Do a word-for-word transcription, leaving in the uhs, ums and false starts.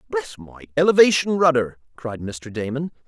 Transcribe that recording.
"Bless my elevation rudder!" cried Mister Damon.